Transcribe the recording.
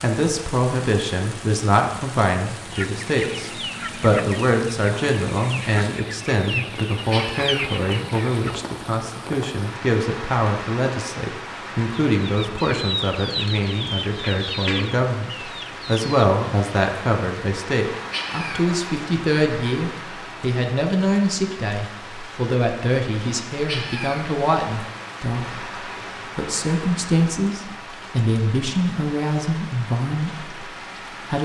And this prohibition was not confined to the states, but the words are general and extend to the whole territory over which the Constitution gives it power to legislate, including those portions of it remaining under territorial government, as well as that covered by state. Up to his 53rd year, he had never known a sick day, although at 30 his hair had begun to whiten. But circumstances and the ambition-arousing environment